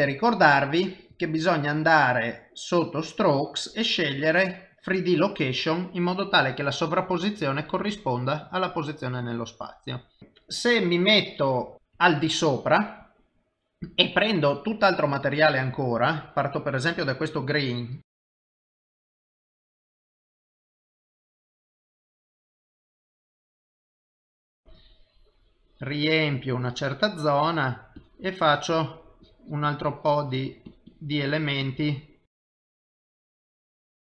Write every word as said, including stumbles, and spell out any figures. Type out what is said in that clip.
Ricordarvi che bisogna andare sotto Strokes e scegliere tre D Location in modo tale che la sovrapposizione corrisponda alla posizione nello spazio. Se mi metto al di sopra e prendo tutt'altro materiale ancora, parto per esempio da questo green, riempio una certa zona e faccio un altro po' di, di elementi